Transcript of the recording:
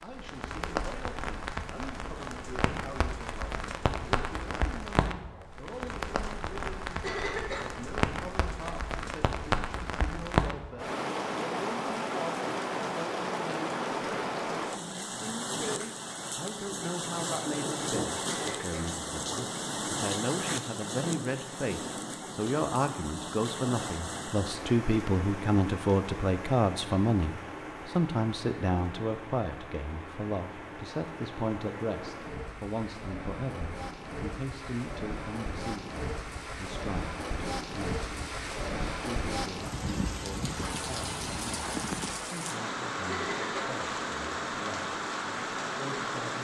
I know she had a very red face, so your argument goes for nothing. Thus, two people who cannot afford to play cards for money sometimes sit down to a quiet game for love. To set this point at rest, for once and forever, we hasten to undeceive and strive